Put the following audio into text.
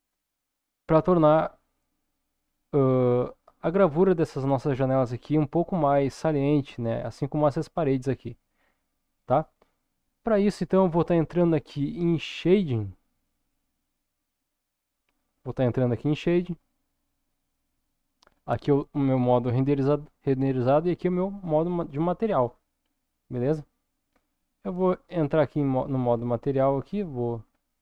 para tornar a gravura dessas nossas janelas aqui um pouco mais saliente, né? Assim como essas paredes aqui, tá? Para isso, então, eu vou estar entrando aqui em Shading. Aqui é o meu modo renderizado e aqui é o meu modo de material, beleza? Eu vou entrar aqui no modo material aqui, vou